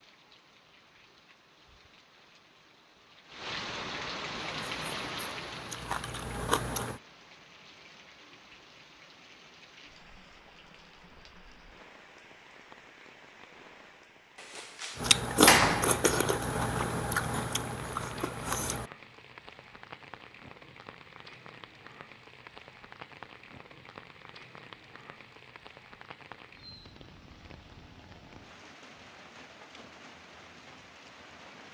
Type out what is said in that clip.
(no speech)